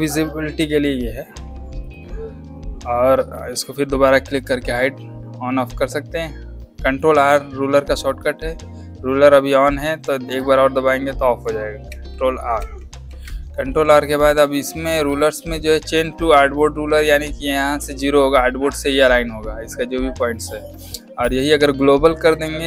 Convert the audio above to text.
Visibility के लिए ये है। और इसको फिर दोबारा क्लिक करके हाइट ऑन ऑफ कर सकते हैं। कंट्रोल आर रूलर का शॉर्टकट है। रूलर अभी ऑन है तो एक बार और दबाएंगे तो ऑफ हो जाएगा। कंट्रोल आर के बाद अब इसमें रूलर्स में जो है चेन टू आर्टबोर्ड रूलर, यानी कि यहाँ से 0 होगा, आर्टबोर्ड से ये अलाइन होगा इसका जो भी पॉइंट्स है। और यही अगर ग्लोबल कर देंगे